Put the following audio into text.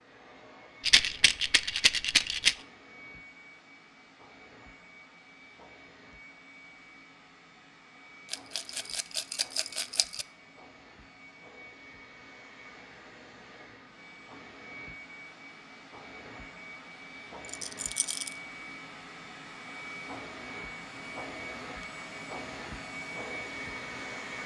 (no speech)